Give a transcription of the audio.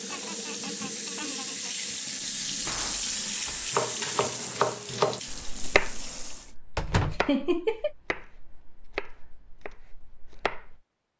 (no speech)